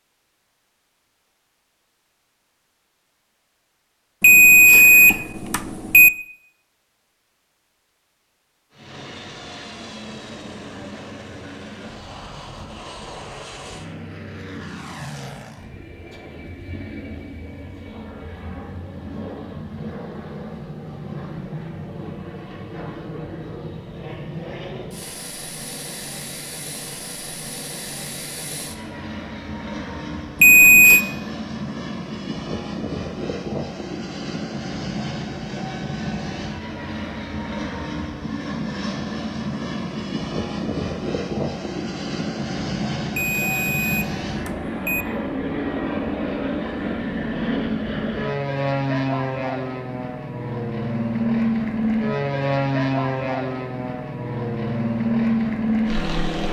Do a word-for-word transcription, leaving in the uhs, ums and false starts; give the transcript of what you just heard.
(no speech)